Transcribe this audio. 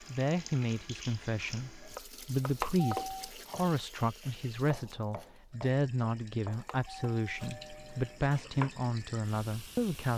There he made his confession, but the priest, horror-struck in his recital, dared not give him absolution, but passed him on to another.